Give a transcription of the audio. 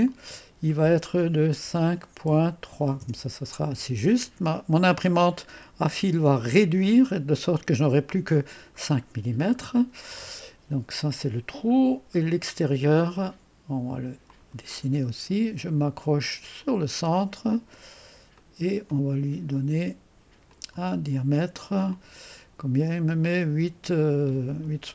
il va être de 5,3. Comme ça sera assez juste. Mon imprimante à fil va réduire, de sorte que je n'aurai plus que 5 mm. Donc ça, c'est le trou. Et l'extérieur, on va le dessiner aussi. Je m'accroche sur le centre et on va lui donner un diamètre. Combien il me met? 8,75.